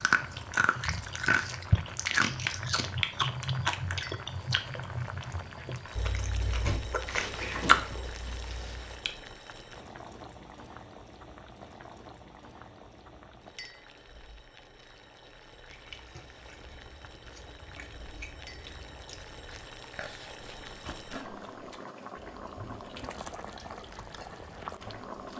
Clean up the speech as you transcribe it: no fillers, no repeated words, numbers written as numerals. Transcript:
(no speech)